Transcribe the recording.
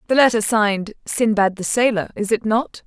The letter signed Sinbad the Sailor, is it not?